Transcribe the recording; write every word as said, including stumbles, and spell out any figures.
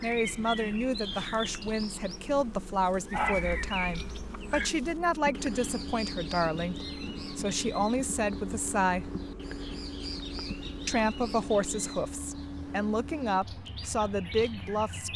Mary's mother knew that the harsh winds had killed the flowers before their time, but she did not like to disappoint her darling, so she only said with a sigh, "Tramp of a horse's hoofs," and looking up, saw the big bluffs